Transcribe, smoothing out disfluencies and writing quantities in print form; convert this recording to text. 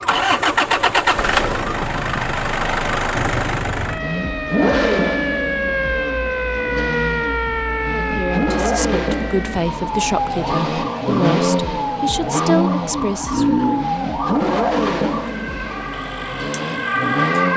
Appearing to suspect the good faith of the shopkeeper, the worst, he should still express his regret.